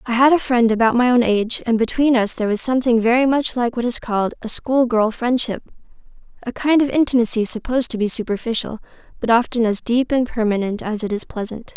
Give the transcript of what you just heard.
I had a friend about my own age, and between us there was something very much like what is called a schoolgirl friendship. A kind of intimacy supposed to be superficial, but often as deep and permanent as it is pleasant.